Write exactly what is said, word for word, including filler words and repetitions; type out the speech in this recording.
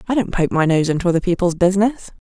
I don't poke my nose into other people's business.